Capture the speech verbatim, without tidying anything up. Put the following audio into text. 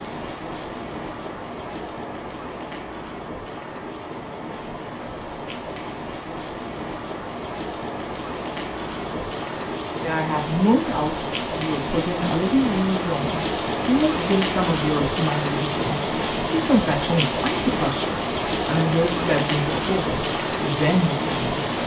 May I have more help? You've put in a living room wrong. Let's give some of yours to my lady friends. Please don't answer quite the questions, and I know you read them before. Then you can discuss.